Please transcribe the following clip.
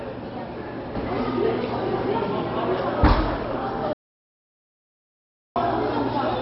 (no speech)